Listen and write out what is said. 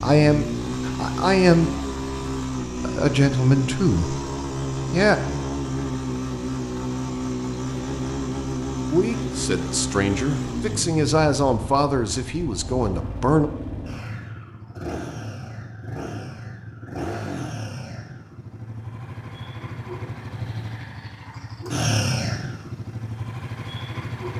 I am a gentleman too. Yeah. We, said the stranger, fixing his eyes on Father as if he was going to burn him.